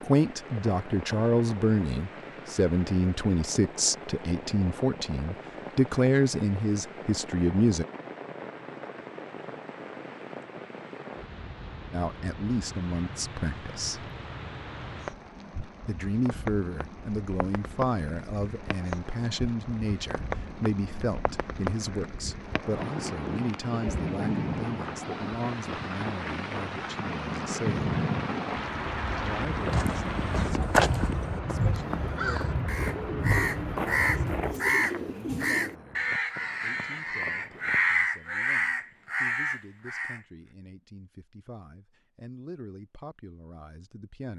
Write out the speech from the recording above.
Quaint Dr. Charles Burney, 1726 to 1814, declares in his History of Music, "Now at least a month's practice. The dreamy fervor and the glowing fire of an impassioned nature may be felt in his works, but also many times the lack of balance that belongs with the malady by which he was assailed. Especially before 1812 to 1871, who visited this country in 1855 and literally popularized the piano.